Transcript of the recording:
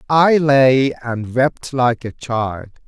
I lay and wept like a child.